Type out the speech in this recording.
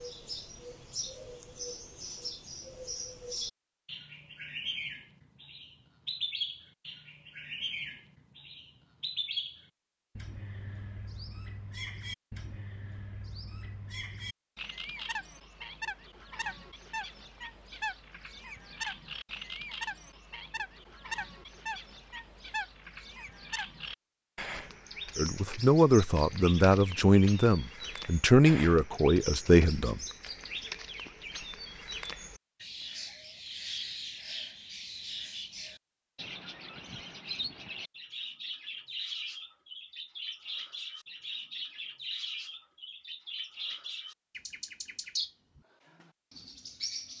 with no other thought than that of joining them and turning Iroquois as they had done.